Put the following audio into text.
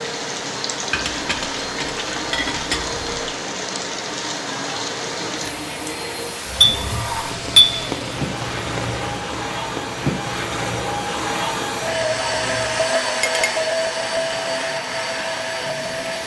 (no speech)